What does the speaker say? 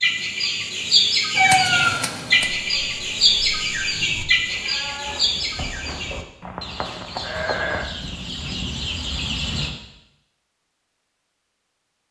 (no speech)